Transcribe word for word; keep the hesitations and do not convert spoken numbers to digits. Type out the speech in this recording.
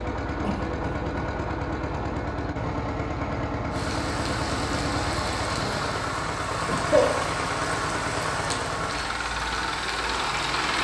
(no speech)